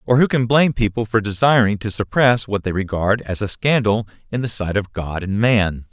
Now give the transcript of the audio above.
or who can blame people for desiring to suppress what they regard as a scandal in the sight of God and man.